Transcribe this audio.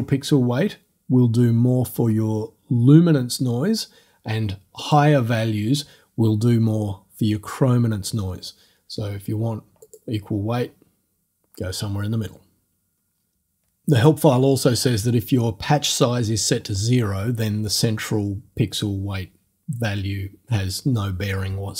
Pixel weight will do more for your luminance noise, and higher values will do more for your chrominance noise. So if you want equal weight, go somewhere in the middle. The help file also says that if your patch size is set to 0, then the central pixel weight value has no bearing whatsoever.